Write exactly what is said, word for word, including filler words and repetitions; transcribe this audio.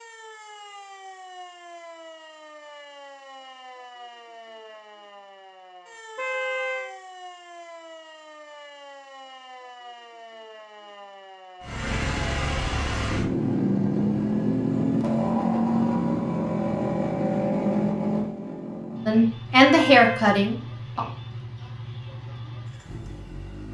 And the hair cutting.